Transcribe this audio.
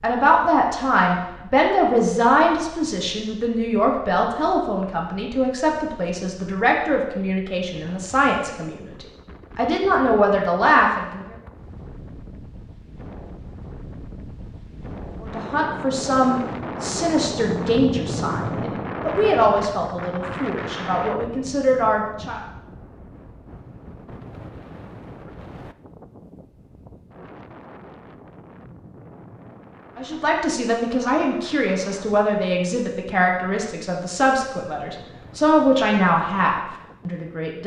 At about that time, Benda resigned his position with the New York Bell Telephone Company to accept the place as the Director of Communication in the science community. I did not know whether to laugh or to hunt for some sinister danger sign, but we had always felt a little foolish about what we considered our child. I should like to see them because I am curious as to whether they exhibit the characteristics of the subsequent letters, some of which I now have under the great